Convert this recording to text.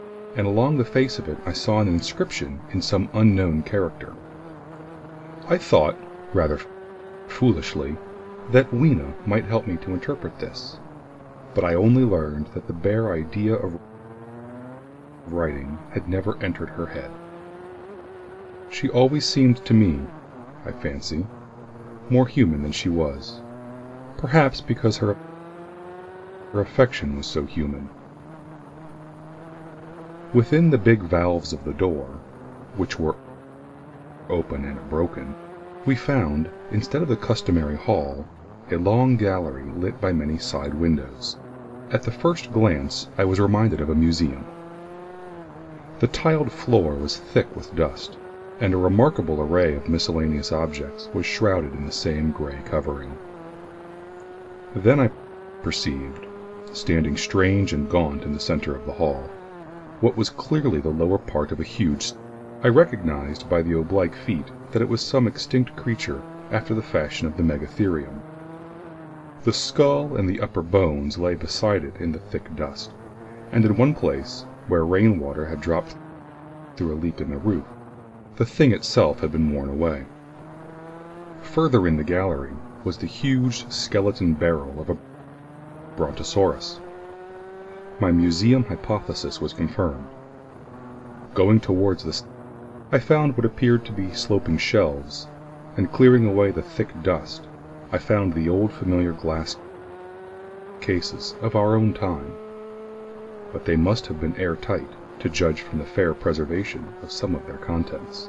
and along the face of it I saw an inscription in some unknown character. I thought, rather foolishly, that Weena might help me to interpret this, but I only learned that the bare idea of writing had never entered her head. She always seemed to me, I fancy, more human than she was, perhaps because her affection was so human. Within the big valves of the door, which were open and broken, we found, instead of the customary hall, a long gallery lit by many side windows. At the first glance I was reminded of a museum. The tiled floor was thick with dust, and a remarkable array of miscellaneous objects was shrouded in the same gray covering. Then I perceived, standing strange and gaunt in the center of the hall, what was clearly the lower part of a huge. I recognized by the oblique feet that it was some extinct creature after the fashion of the Megatherium. The skull and the upper bones lay beside it in the thick dust, and in one place, where rainwater had dropped through a leak in the roof, the thing itself had been worn away. Further in the gallery was the huge skeleton barrel of a Brontosaurus. My museum hypothesis was confirmed. Going towards this, I found what appeared to be sloping shelves, and clearing away the thick dust, I found the old familiar glass cases of our own time, but they must have been airtight, to judge from the fair preservation of some of their contents.